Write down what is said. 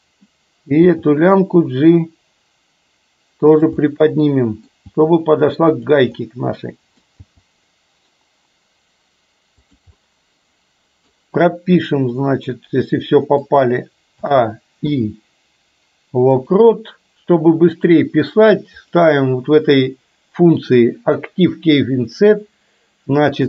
И эту лямку G тоже приподнимем, чтобы подошла к гайке к нашей. Пропишем, значит, если все попали, А, И, локрот. Чтобы быстрее писать, ставим вот в этой функции active keyfin set, значит,